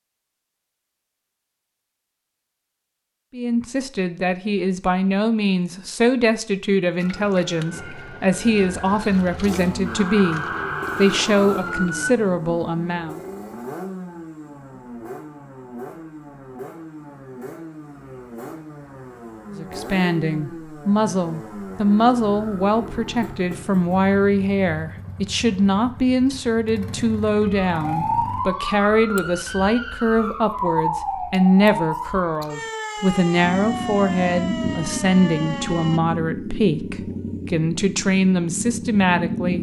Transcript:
He insisted that he is by no means so destitute of intelligence as he is often represented to be. They show a considerable amount. Expanding. Muzzle. The muzzle well protected from wiry hair. It should not be inserted too low down, but carried with a slight curve upwards and never curled, with a narrow forehead ascending to a moderate peak, to train them systematically